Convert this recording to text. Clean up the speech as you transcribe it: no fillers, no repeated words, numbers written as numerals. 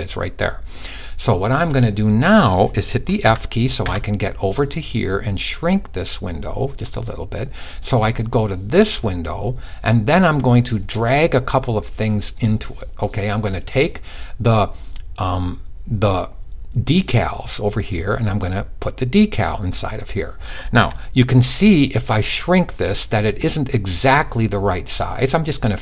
It's right there. So what I'm going to do now is hit the F key so I can get over to here and shrink this window just a little bit. So I could go to this window, and then I'm going to drag a couple of things into it. Okay, I'm going to take the decals over here, and I'm going to put the decal inside of here. Now you can see if I shrink this that it isn't exactly the right size. I'm just going to